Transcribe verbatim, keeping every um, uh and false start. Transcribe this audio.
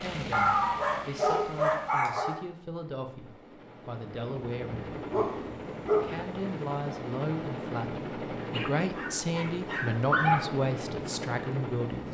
A is separated by the city of Philadelphia by the Delaware River. Camden lies low and flat, a great sandy, monotonous waste of straggling wilderness.